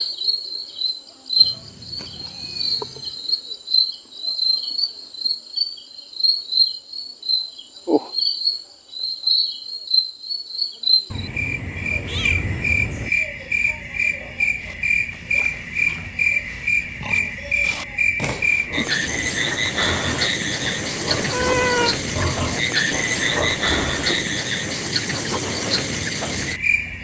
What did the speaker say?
(no speech)